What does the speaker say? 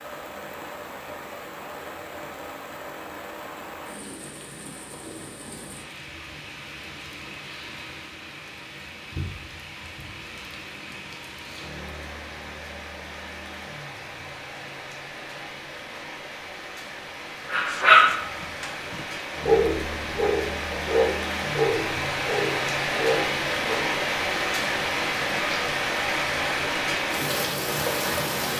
(no speech)